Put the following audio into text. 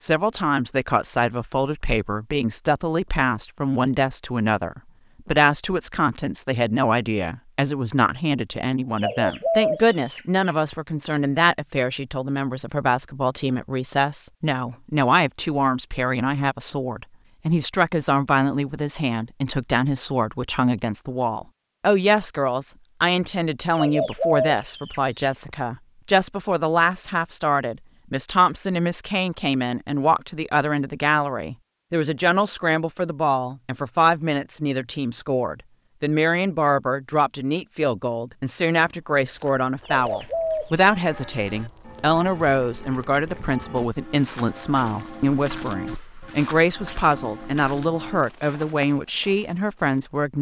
Several times they caught sight of a folded paper being stealthily passed from one desk to another, but as to its contents they had no idea, as it was not handed to any one of them. "Thank goodness none of us were concerned in that affair," she told the members of her basketball team at recess. No, I have 2 arms, Perry, and I have a sword." And he struck his arm violently with his hand and took down his sword, which hung against the wall. "Oh, yes, girls. I intended telling you before this," replied Jessica. "Just before the last half started, Miss Thompson and Miss Kane came in and walked to the other end of the gallery. There was a general scramble for the ball, and for 5 minutes neither team scored. Then Marion Barber dropped a neat field goal, and soon after Grace scored on a foul." Without hesitating, Eleanor rose and regarded the principal with an insolent smile and whispering, and Grace was puzzled and not a little hurt over the way in which she and her friends were ignored